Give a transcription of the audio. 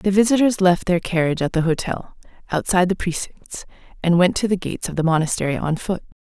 The visitors left their carriage at the hotel, outside the precincts, and went to the gates of the monastery on foot.